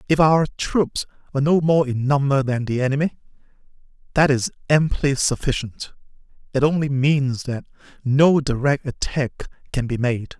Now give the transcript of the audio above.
If our troops are no more in number than the enemy, that is amply sufficient. It only means that no direct attack can be made.